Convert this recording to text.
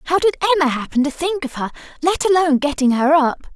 How did Emma happen to think of her, let alone getting her up?